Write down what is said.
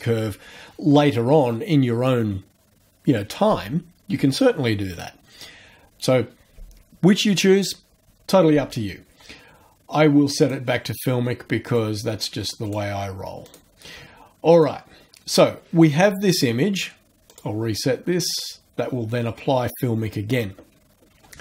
curve later on in your own, time, you can certainly do that. So which you choose, totally up to you. I will set it back to Filmic because that's just the way I roll. All right, so we have this image. I'll reset this. That will then apply Filmic again.